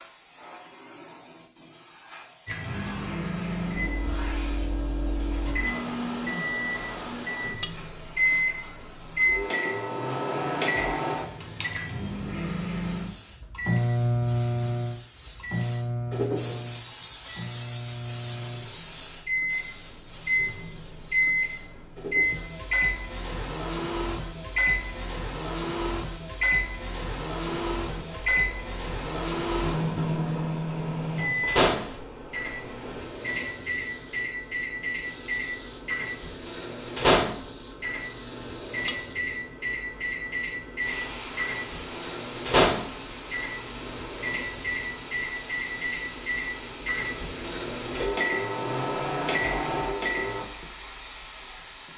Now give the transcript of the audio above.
(no speech)